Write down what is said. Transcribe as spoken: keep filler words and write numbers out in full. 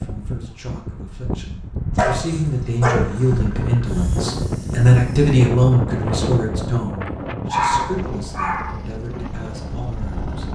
from the first shock of affliction, perceiving the danger of yielding to indolence, and that activity alone could restore its tone, she scrupulously endeavored to pass all her